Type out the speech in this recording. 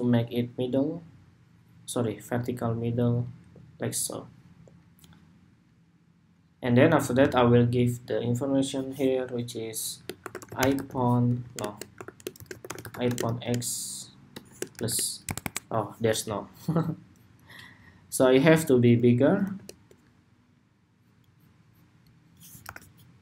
make it vertical middle, like so. And then after that I will give the information here, which is iPhone X plus, oh, there's no so it have to be bigger.